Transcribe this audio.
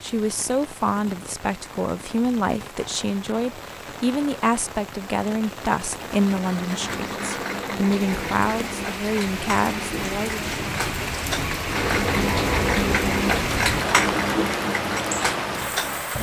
She was so fond of the spectacle of human life that she enjoyed even the aspect of gathering dust in the London streets, the moving crowds, the hurrying cabs, the lighted